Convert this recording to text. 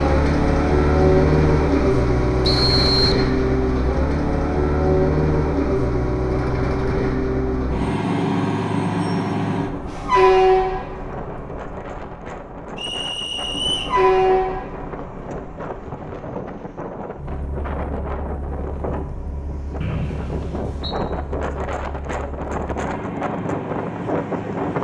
(no speech)